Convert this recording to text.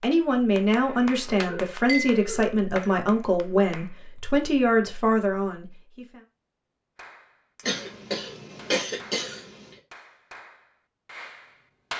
Anyone may now understand the frenzied excitement of my uncle when, 20 yards farther on, he found...